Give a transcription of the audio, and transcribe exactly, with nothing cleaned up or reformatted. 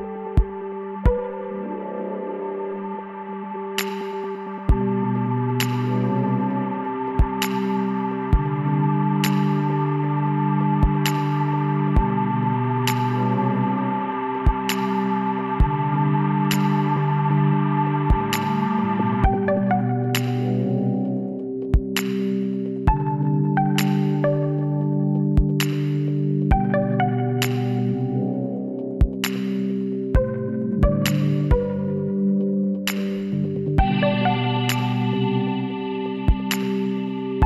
(no speech)